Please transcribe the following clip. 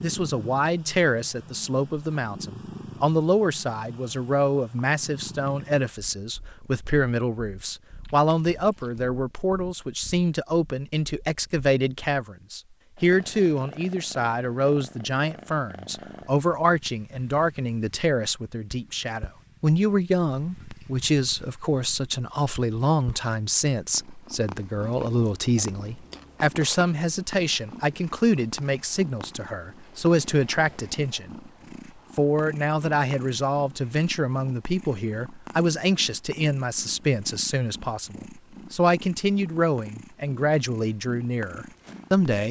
This was a wide terrace at the slope of the mountain. On the lower side was a row of massive stone edifices with pyramidal roofs, while on the upper there were portals which seemed to open into excavated caverns. Here, too, on either side arose the giant ferns, overarching and darkening the terrace with their deep shadow. "When you were young, which is, of course, such an awfully long time since," said the girl, a little teasingly. After some hesitation, I concluded to make signals to her, so as to attract attention. For, now that I had resolved to venture among the people here, I was anxious to end my suspense as soon as possible. So I continued rowing, and gradually drew nearer. "Some day